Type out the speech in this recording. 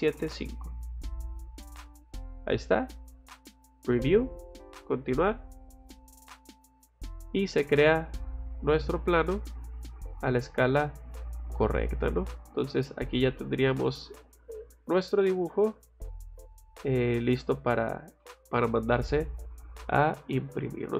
75. Ahí está. Review. Continuar. Y se crea nuestro plano a la escala correcta, ¿no? Entonces aquí ya tendríamos nuestro dibujo listo para mandarse a imprimir, ¿no?